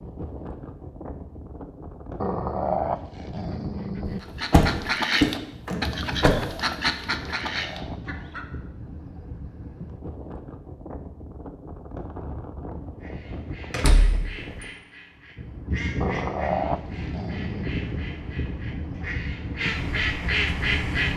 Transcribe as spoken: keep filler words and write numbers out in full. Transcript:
(no speech)